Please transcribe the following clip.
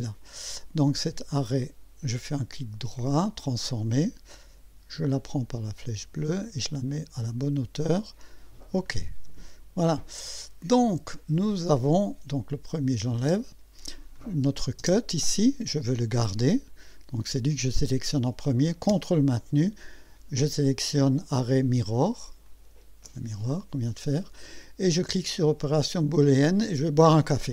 Donc cet arrêt, je fais un clic droit, transformer, je la prends par la flèche bleue et je la mets à la bonne hauteur. OK. Voilà. Donc nous avons, donc le premier j'enlève, notre cut ici, je veux le garder. Donc c'est lui que je sélectionne en premier, CTRL maintenu, je sélectionne arrêt mirror, le miroir qu'on vient de faire, et je clique sur opération booléenne et je vais boire un café.